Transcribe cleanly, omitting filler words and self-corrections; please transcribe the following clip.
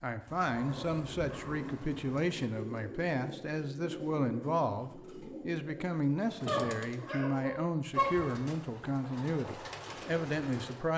I find some such recapitulation of my past as this will involve is becoming necessary to my own secure mental continuity, evidently surprised